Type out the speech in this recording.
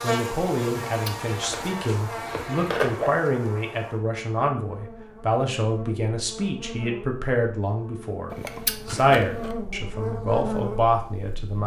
When Napoleon, having finished speaking, looked inquiringly at the Russian envoy, Balashov began a speech he had prepared long before. Sire, from the Gulf of Bothnia to the